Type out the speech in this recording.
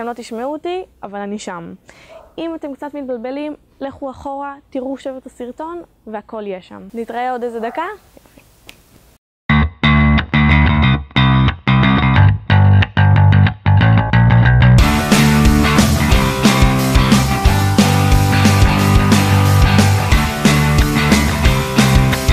לא תשמעו אותי, אבל אני שם. אם אתם קצת מתבלבלים, לכו אחורה, תראו שוב את הסרטון, והכל יהיה שם. נתראה עוד איזה דקה.